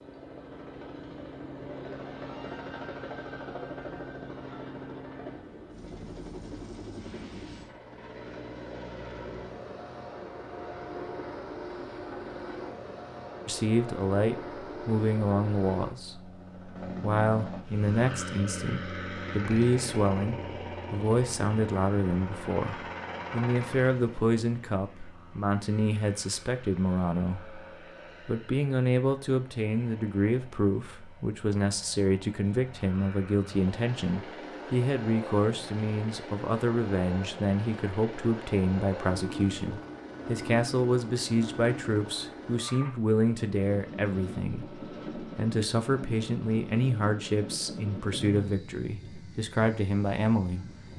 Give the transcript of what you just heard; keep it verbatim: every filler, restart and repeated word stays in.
Perceived a light moving along the walls, while in the next instant, the breeze swelling, the voice sounded louder than before. In the affair of the poisoned cup, Montagny had suspected Morano, but being unable to obtain the degree of proof which was necessary to convict him of a guilty intention, he had recourse to means of other revenge than he could hope to obtain by prosecution. His castle was besieged by troops who seemed willing to dare everything, and to suffer patiently any hardships in pursuit of victory, described to him by Emily.